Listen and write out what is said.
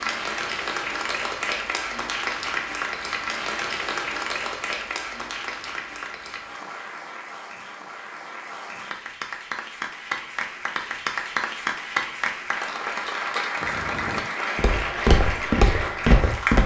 (no speech)